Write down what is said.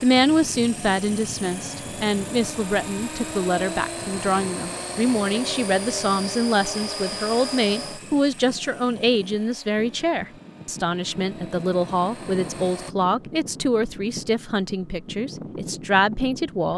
The man was soon fed and dismissed, and Miss Le Breton took the letter back to the drawing room. Every morning she read the Psalms and lessons with her old maid, who was just her own age in this very chair. Astonishment at the little hall, with its old clock, its 2 or 3 stiff hunting pictures, its drab painted walls,